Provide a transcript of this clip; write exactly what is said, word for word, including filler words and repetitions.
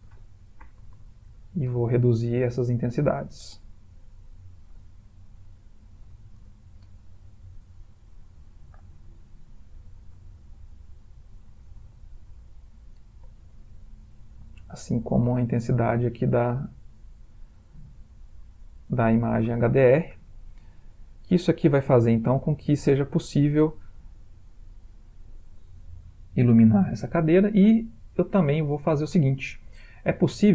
E vou reduzir essas intensidades. Assim como a intensidade aqui da, da imagem H D R. Isso aqui vai fazer então com que seja possível iluminar essa cadeira. E eu também vou fazer o seguinte, é possível